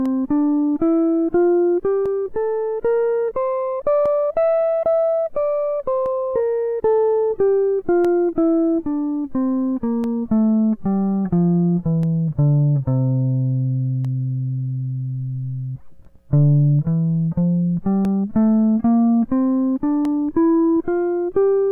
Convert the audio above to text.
(no speech)